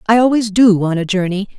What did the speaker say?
I always do on a journey.